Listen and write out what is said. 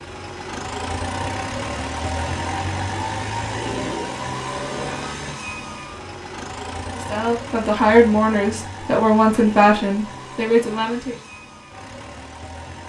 Style of the hired mourners that were once in fashion. They raised a lamentation.